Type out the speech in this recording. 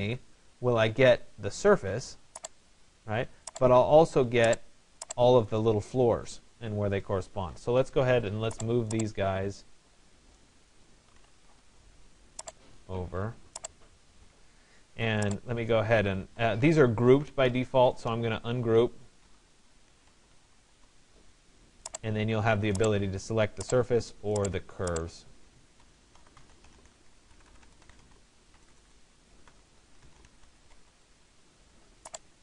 will I get the surface, right? But I'll also get all of the little floors and where they correspond. So let's go ahead and let's move these guys over. And let me go ahead and, these are grouped by default, so I'm going to ungroup. And then you'll have the ability to select the surface or the curves.